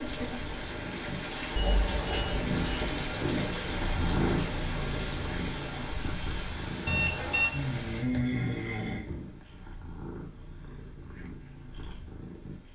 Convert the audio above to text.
(no speech)